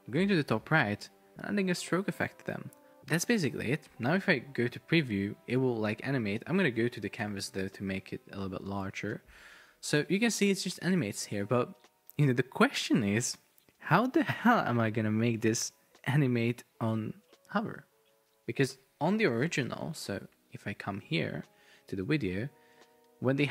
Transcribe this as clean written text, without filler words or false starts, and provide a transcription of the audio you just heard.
Going to the top right and adding a stroke effect to them. That's basically it. Now if I go to preview, it will like animate. I'm gonna go to the canvas though to make it a little bit larger. So you can see it just animates here, but you know, the question is, how the hell am I gonna make this animate on hover? Because on the original, so if I come here to the video, when they